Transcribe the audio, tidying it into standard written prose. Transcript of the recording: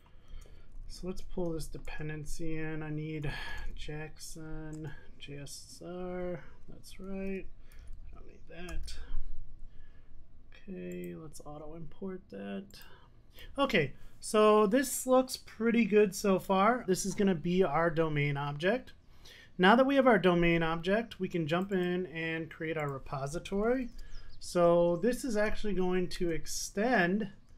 So let's pull this dependency in. I need Jackson JSR. That's right. I don't need that. Okay, let's auto import that. Okay, so this looks pretty good so far. This is going to be our domain object. Now that we have our domain object, we can jump in and create our repository. So this is actually going to extend